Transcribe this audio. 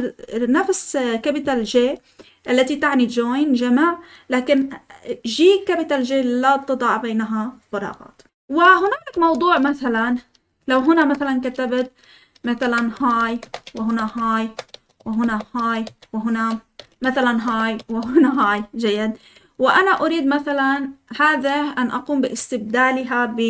نفس كابيتال جي التي تعني join جمع، لكن جي كابيتال جي لا تضع بينها فراغات. وهناك موضوع مثلا لو هنا مثلا كتبت مثلا هاي وهنا هاي وهنا هاي وهنا مثلا هاي وهنا هاي، جيد، وأنا أريد مثلا هذا أن أقوم باستبدالها